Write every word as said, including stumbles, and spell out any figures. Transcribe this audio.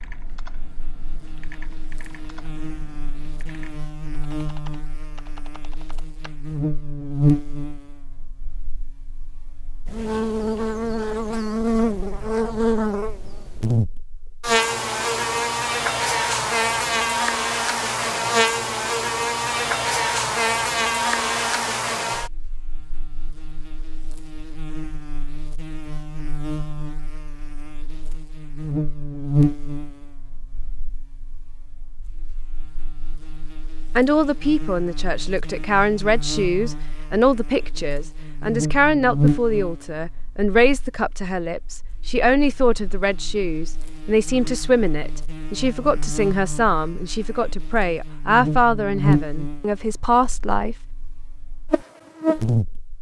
And all the people in the church looked at Karen's red shoes and all the pictures, and as Karen knelt before the altar and raised the cup to her lips, she only thought of the red shoes, and they seemed to swim in it, and she forgot to sing her psalm, and she forgot to pray, Our Father in heaven, of his past life.